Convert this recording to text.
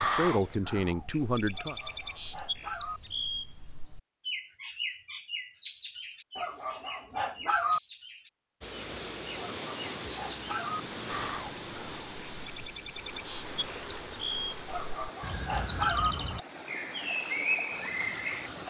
cradle containing 200 tons.